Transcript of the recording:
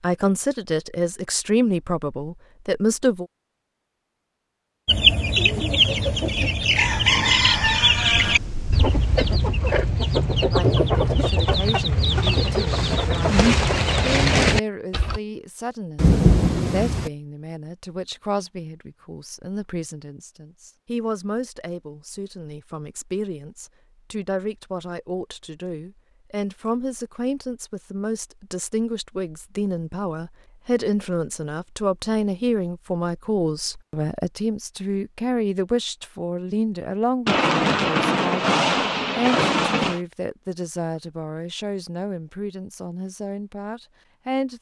I considered it as extremely probable that Mr. Vaughan should occasionally be attention. There is the suddenness, that being the manner to which Crosby had recourse in the present instance. He was most able, certainly from experience, to direct what I ought to do, and from his acquaintance with the most distinguished Whigs then in power, had influence enough to obtain a hearing for my cause. Attempts to carry the wished-for lender along with and to prove that the desire to borrow shows no imprudence on his own part, and